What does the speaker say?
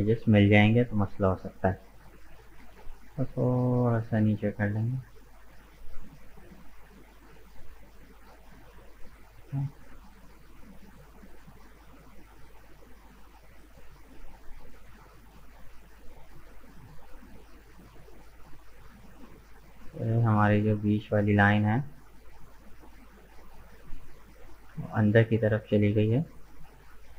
Just मिल जाएंगे तो मसला हो सकता है। तो थोड़ा सा नीचे कर लेंगे। हमारी जो बीच वाली लाइन है अंदर की तरफ चली गई है।